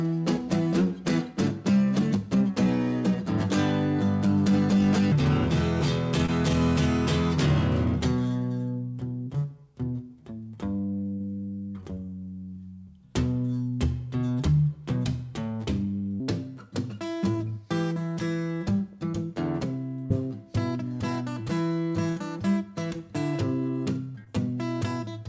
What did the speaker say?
(no speech)